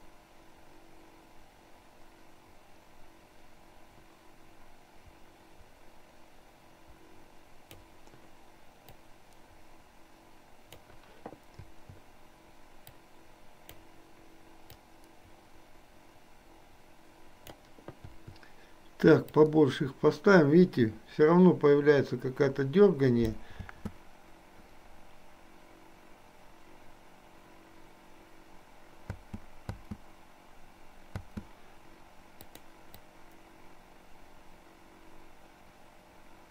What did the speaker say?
Так, побольше их поставим. Видите, все равно появляется какая-то дергание.